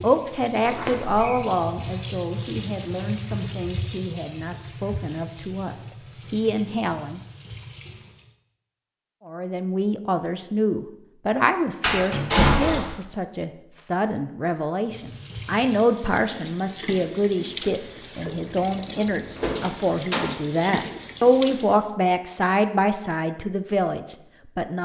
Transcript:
Oakes had acted all along as though he had learned some things he had not spoken of to us. He and Helen, more than we others knew. But I was scarce prepared for such a sudden revelation. I knowed Parson must be a goodish bit in his own innards afore he could do that. So we walked back side by side to the village, but not